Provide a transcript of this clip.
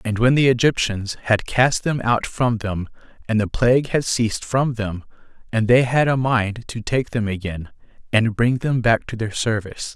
And when the Egyptians had cast them out from them, and the plague had ceased from them, and they had a mind to take them again, and bring them back to their service,